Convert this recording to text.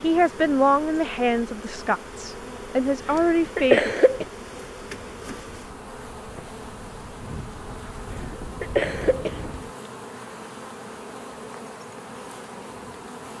He has been long in the hands of the Scots, and has already favored